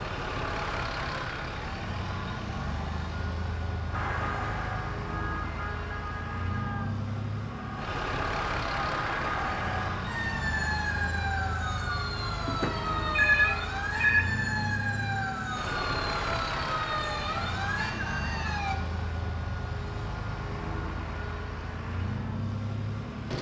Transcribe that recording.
(no speech)